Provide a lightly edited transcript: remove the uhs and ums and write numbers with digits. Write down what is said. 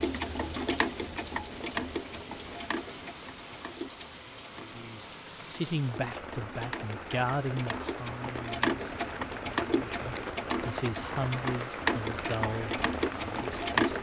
Sitting back to back and guarding the hive. He sees hundreds of dull